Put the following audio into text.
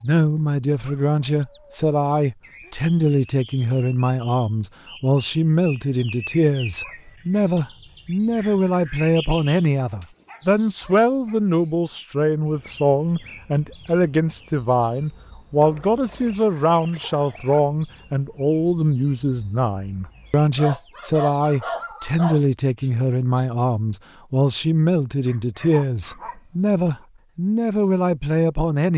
"No, my dear Fragrantia," said I, tenderly taking her in my arms, while she melted into tears. "Never, never will I play upon any other." "Then swell the noble strain with song And elegance divine, While goddesses around shall throng, And all the Muses nine." "Fragrantia," said I, tenderly taking her in my arms, while she melted into tears. "Never, never will I play upon any